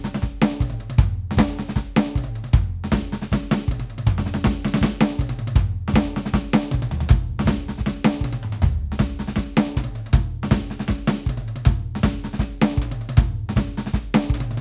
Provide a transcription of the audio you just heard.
(no speech)